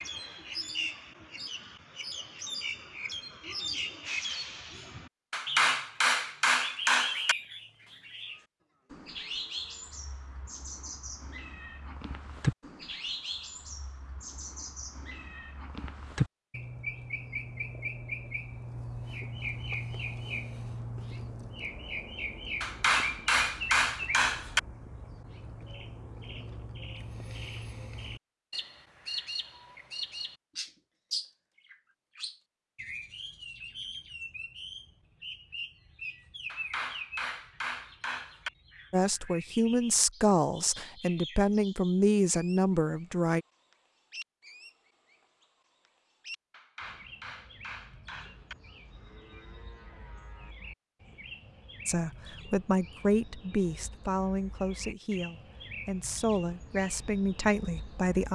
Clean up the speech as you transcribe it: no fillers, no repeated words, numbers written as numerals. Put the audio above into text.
Rest were human skulls, and depending from these a number of dry with my great beast following close at heel, and Sola grasping me tightly by the arm.